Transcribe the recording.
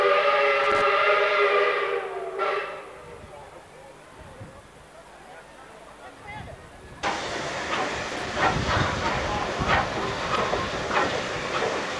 (no speech)